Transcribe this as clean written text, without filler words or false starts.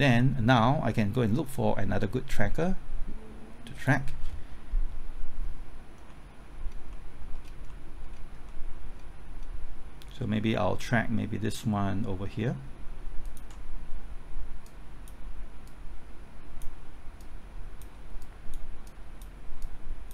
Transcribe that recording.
Then now I can go and look for another good tracker to track. So maybe I'll track maybe this one over here.